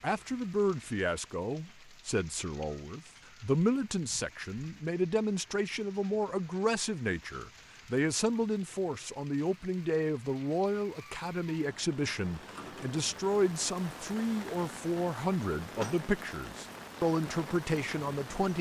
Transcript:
After the bird fiasco, said Sir Lulworth, the militant section made a demonstration of a more aggressive nature. They assembled in force on the opening day of the Royal Academy exhibition and destroyed some 300 or 400 of the pictures. Interpretation on the